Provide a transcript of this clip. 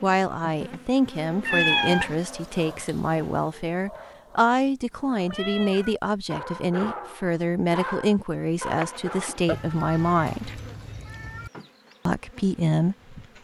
While I thank him for the interest he takes in my welfare, I decline to be made the object of any further medical inquiries as to the state of my mind. PM,